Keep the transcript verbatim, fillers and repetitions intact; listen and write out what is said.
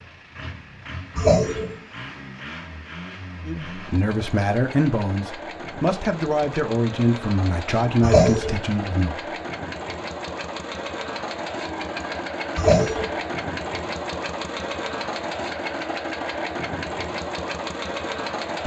Nervous matter and bones must have derived their origin from the nitrogenized constituent of milk.